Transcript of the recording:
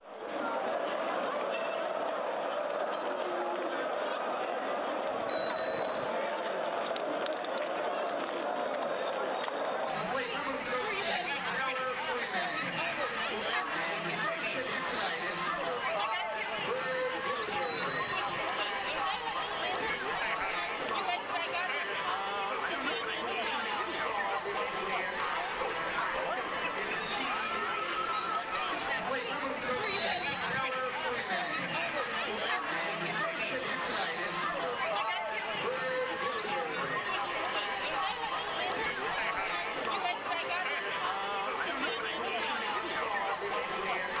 (no speech)